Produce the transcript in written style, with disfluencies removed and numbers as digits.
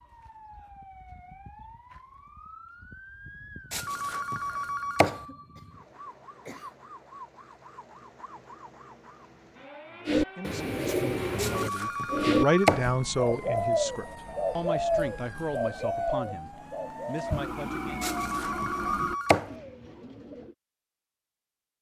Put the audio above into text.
Write it down so in his script. All my strength I hurled myself upon him. Missed my clutch again.